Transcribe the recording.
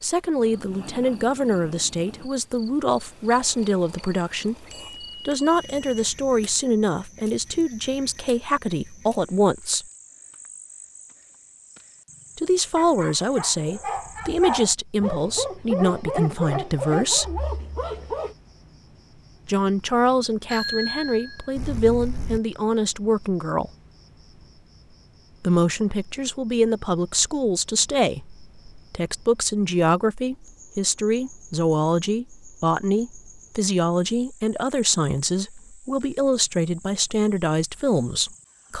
Secondly, the lieutenant governor of the state, who is the Rudolph Rassendyll of the production, does not enter the story soon enough and is too James K. Hackety all at once. To these followers, I would say, the Imagist impulse need not be confined to verse. John Charles and Catherine Henry played the villain and the honest working girl. The motion pictures will be in the public schools to stay. Textbooks in geography, history, zoology, botany, physiology, and other sciences will be illustrated by standardized films.